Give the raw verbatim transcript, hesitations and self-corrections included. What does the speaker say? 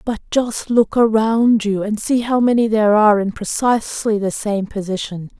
But just look around you and see how many there are in precisely the same position.